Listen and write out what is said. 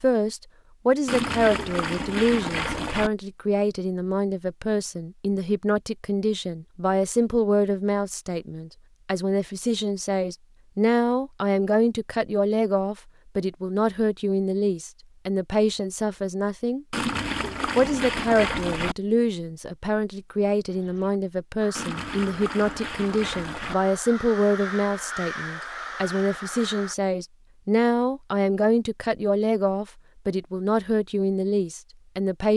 First, what is the character of the delusions apparently created in the mind of a person in the hypnotic condition by a simple word-of-mouth statement, as when the physician says, "Now I am going to cut your leg off, but it will not hurt you in the least," and the patient suffers nothing? What is the character of the delusions apparently created in the mind of a person in the hypnotic condition by a simple word-of-mouth statement, as when the physician says, "Now I am going to cut your leg off, but it will not hurt you in the least," and the patient